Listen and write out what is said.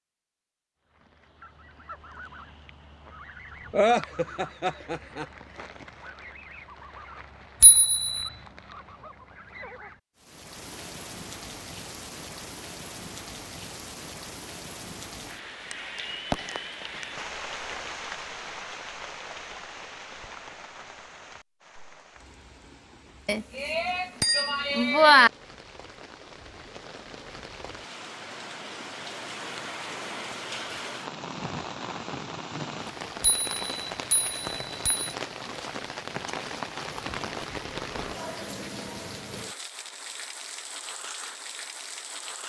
Boa.